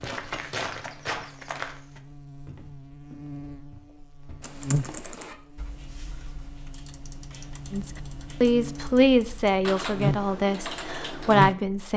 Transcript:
Please, please say you'll forget all this, what I've been saying.